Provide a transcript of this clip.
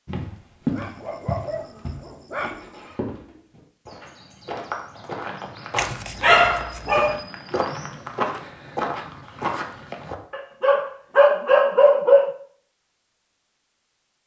(no speech)